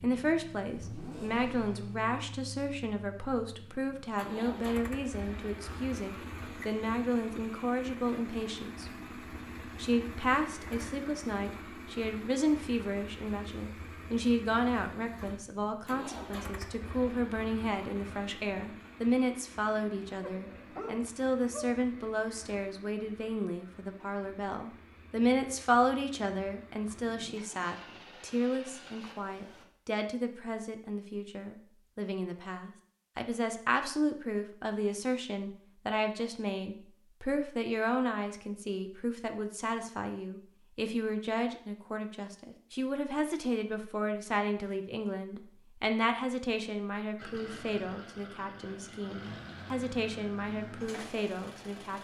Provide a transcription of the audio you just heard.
In the first place, Magdalene's rash assertion of her post proved to have no better reason to excuse it than Magdalene's incorrigible impatience. She had passed a sleepless night, she had risen feverish and wretched, and she had gone out reckless of all consequences to cool her burning head in the fresh air. The minutes followed each other, and still the servant below stairs waited vainly for the parlor bell. The minutes followed each other, and still she sat, tearless and quiet, dead to the present and the future, living in the past. I possess absolute proof of the assertion that I have just made, proof that your own eyes can see, proof that would satisfy you, if you were judge in a court of justice. She would have hesitated before deciding to leave England, and that hesitation might have proved fatal to the captain's scheme.